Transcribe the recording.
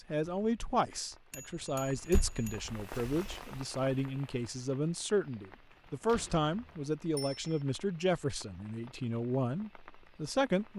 has only twice exercised its conditional privilege of deciding in cases of uncertainty. The first time was at the election of Mr. Jefferson in 1801. The second